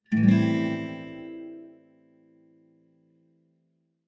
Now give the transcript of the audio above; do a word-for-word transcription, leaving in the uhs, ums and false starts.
(no speech)